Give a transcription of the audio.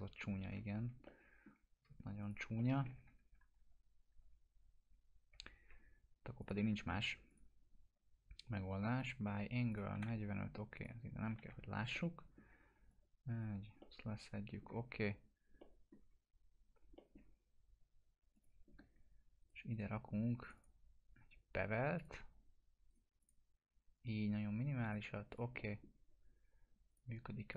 Az csúnya, igen. Nagyon csúnya. Akkor pedig nincs más megoldás. By angle 45, oké, ide nem kell, hogy lássuk. Ezt leszedjük, oké. És ide rakunk egy bevelt. Így nagyon minimálisat, oké. Működik